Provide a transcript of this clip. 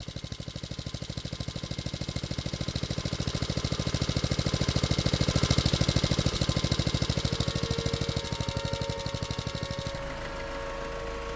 (no speech)